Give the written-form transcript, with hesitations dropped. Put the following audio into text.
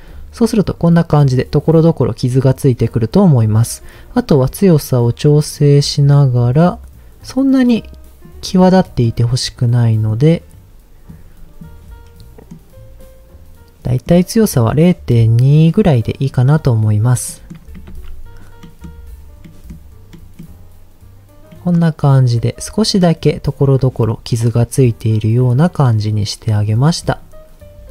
そうするとこんな感じでところどころ傷がついてくると思います。あとは強さを調整しながら、そんなに際立っていてほしくないので、だいたい強さは 0.2 ぐらいでいいかなと思います。こんな感じで少しだけところどころ傷がついているような感じにしてあげました。